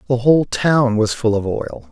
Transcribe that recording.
The whole town was full of oil.